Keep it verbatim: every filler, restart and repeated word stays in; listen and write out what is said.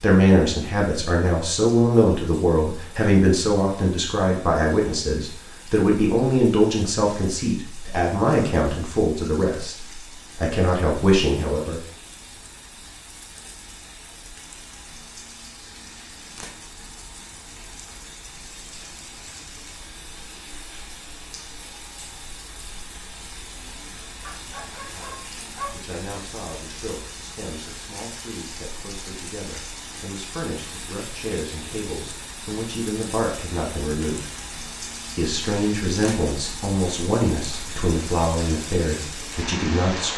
Their manners and habits are now so well known to the world, having been so often described by eyewitnesses, that it would be only indulging self-conceit to add my account in full to the rest. I cannot help wishing, however, which I now saw was built of the stems of small trees kept closely together, and was furnished with rough chairs and tables, from which even the bark had not been removed. The strange resemblance, almost oneness, between the flower and the fairy, which he could not describe.